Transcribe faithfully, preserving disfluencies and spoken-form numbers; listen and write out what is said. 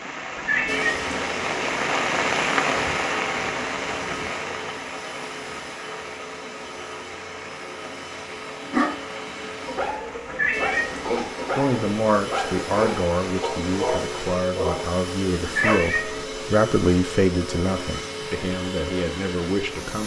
Going to march, the ardor which the youth had acquired on our view of the field rapidly faded to nothing. To him that he had never wished to come